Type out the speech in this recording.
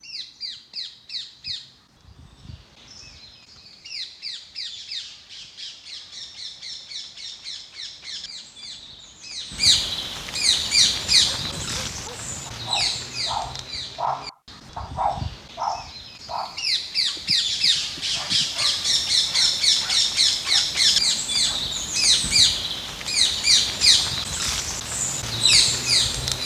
(no speech)